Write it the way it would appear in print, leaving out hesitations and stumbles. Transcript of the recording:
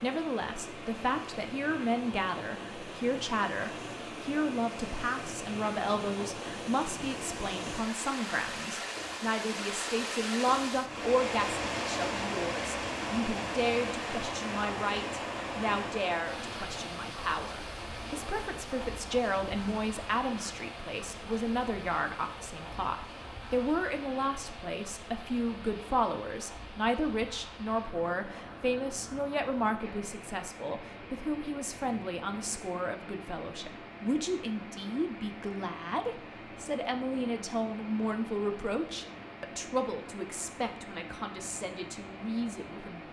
Nevertheless, the fact that here men gather, here chatter, here love to pass and rub elbows, must be explained upon some grounds. Neither the estates of Languedoc or Gascony shall be yours. You have dared to question my right, now dare to question my power. His preference for Fitzgerald and Moy's Adams Street place was another yarn off the same plot. There were in the last place a few good followers, neither rich nor poor, famous nor yet remarkably successful, with whom he was friendly on the score of good fellowship. "Would you indeed be glad?" said Emily in a tone of mournful reproach. "A trouble to expect when I condescended to reason with a